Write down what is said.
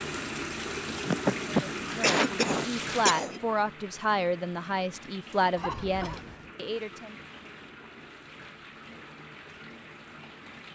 No, it's E flat, 4 octaves higher than the highest E flat of the piano. 8 or 10.